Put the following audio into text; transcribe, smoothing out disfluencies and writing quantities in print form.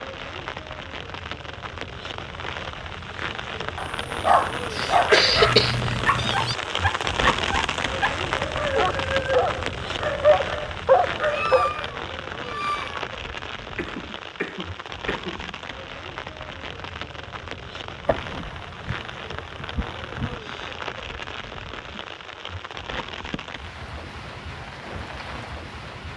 (no speech)